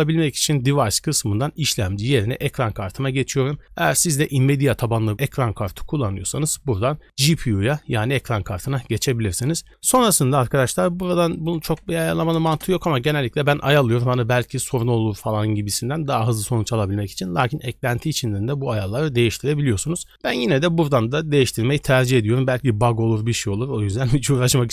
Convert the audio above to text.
Yapabilmek için device kısmından işlemci yerine ekran kartıma geçiyorum. Eğer siz de Nvidia tabanlı ekran kartı kullanıyorsanız buradan GPU'ya yani ekran kartına geçebilirsiniz. Sonrasında arkadaşlar buradan bunun çok bir ayarlamanın mantığı yok ama genellikle ben ayarlıyorum. Hani belki sorun olur falan gibisinden daha hızlı sonuç alabilmek için. Lakin eklenti içinden de bu ayarları değiştirebiliyorsunuz. Ben yine de buradan da değiştirmeyi tercih ediyorum. Belki bug olur bir şey olur. O yüzden hiç uğraşmak